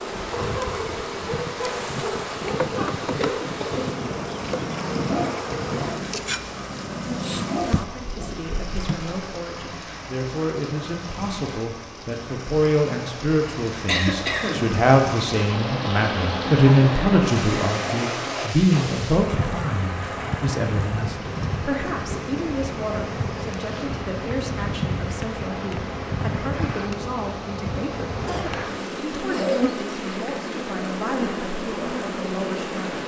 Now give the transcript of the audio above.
authenticity of his remote origin. Therefore, it is impossible that corporeal and spiritual things should have the same matter. But an intelligible argue, being above time, is everlasting. Perhaps even this water, subjected to the fierce action of central heat, had partly been resolved into vapor. Contorted, it is convulsed by a violent upheaval of the lower strata.